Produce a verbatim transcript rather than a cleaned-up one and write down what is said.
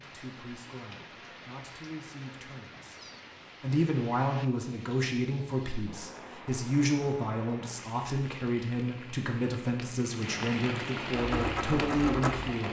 too prescribed not to receive terms, and even while he was negotiating for peace, his usual violence often carried him to commit offenses which rendered the order totally impure.